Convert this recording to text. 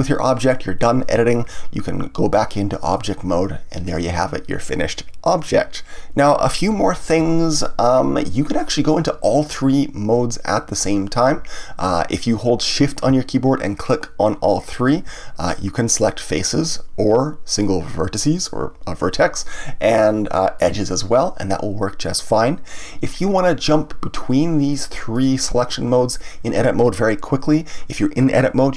With your object, you're done editing. You can go back into object mode, and there you have it, your finished object. Now, a few more things. You can actually go into all three modes at the same time. If you hold Shift on your keyboard and click on all three, you can select faces or single vertices or a vertex and edges as well, and that will work just fine. If you want to jump between these three selection modes in edit mode very quickly, if you're in edit mode,